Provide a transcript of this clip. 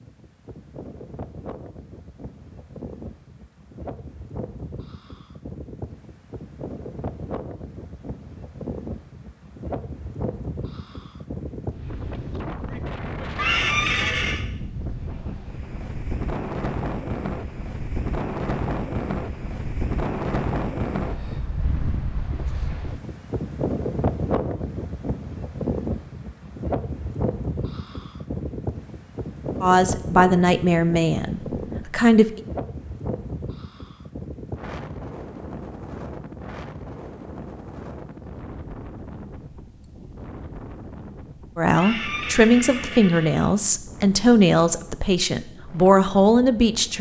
Caused by the Nightmare Man, a kind of brow, trimmings of the fingernails and toenails of the patient, bore a hole in a beech tree.